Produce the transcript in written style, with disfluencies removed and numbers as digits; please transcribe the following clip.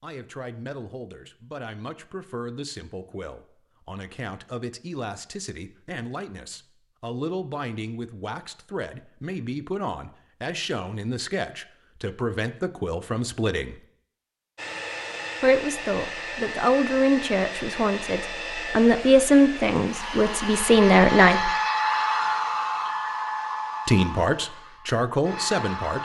I have tried metal holders, but I much prefer the simple quill, on account of its elasticity and lightness. A little binding with waxed thread may be put on, as shown in the sketch, to prevent the quill from splitting. For it was thought that the old ruined church was haunted, and that fearsome things were to be seen there at night. 10 parts, charcoal 7 parts,